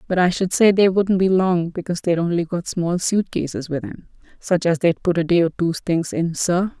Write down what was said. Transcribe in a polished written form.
But I should say they wouldn't be long because they'd only got small suitcases with them, such as they'd put a day or two's things in, sir.